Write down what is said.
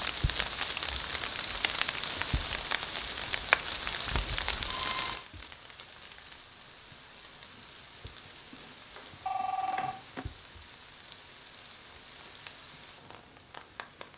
(no speech)